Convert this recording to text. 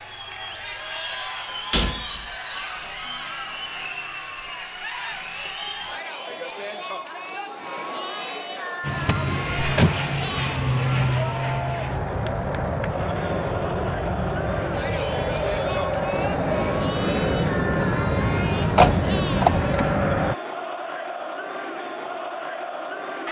(no speech)